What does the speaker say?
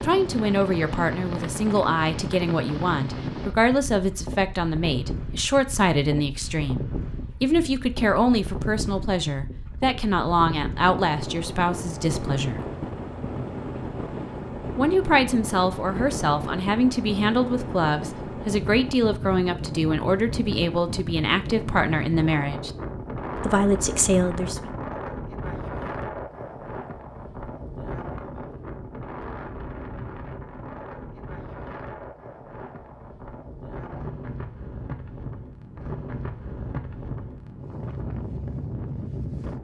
Trying to win over your partner with a single eye to getting what you want, regardless of its effect on the mate, is short-sighted in the extreme. Even if you could care only for personal pleasure, that cannot long outlast your spouse's displeasure. One who prides himself or herself on having to be handled with gloves has a great deal of growing up to do in order to be able to be an active partner in the marriage. The violets exhaled their sweet.